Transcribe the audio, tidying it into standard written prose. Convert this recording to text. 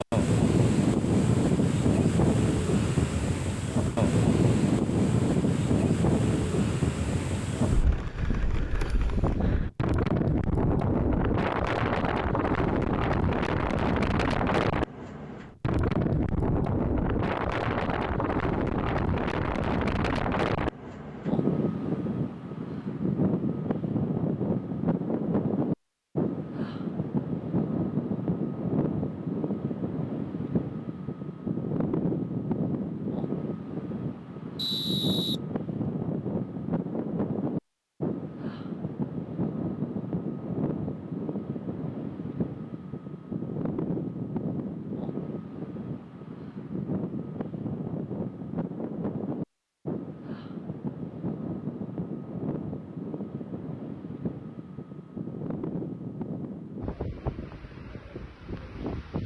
(no speech)